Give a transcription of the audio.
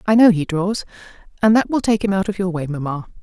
I know he draws, and that will take him out of your way, Mamma.